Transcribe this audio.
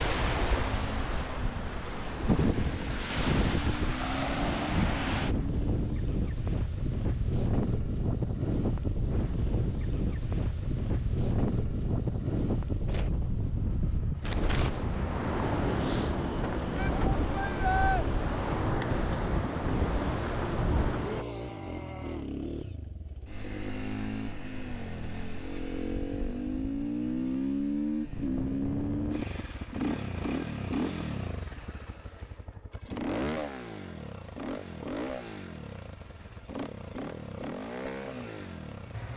(no speech)